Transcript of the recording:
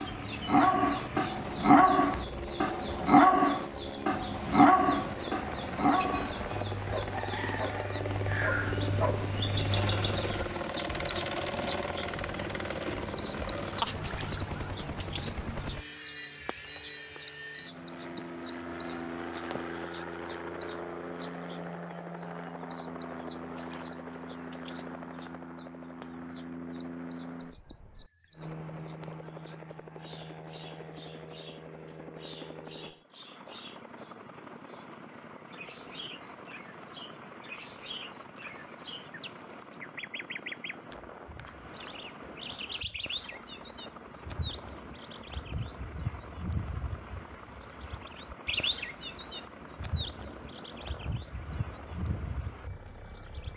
(no speech)